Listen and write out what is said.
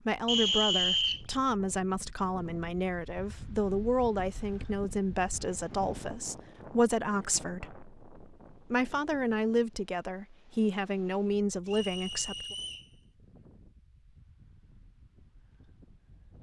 My elder brother, Tom as I must call him in my narrative, though the world I think knows him best as Adolphus, was at Oxford. My father and I lived together, he having no means of living except